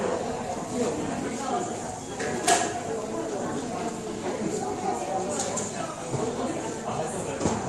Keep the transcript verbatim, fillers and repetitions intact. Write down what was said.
(no speech)